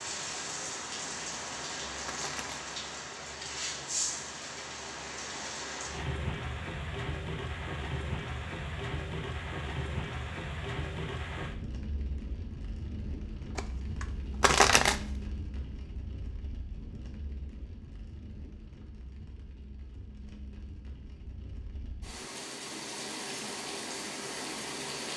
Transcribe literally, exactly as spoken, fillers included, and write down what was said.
(no speech)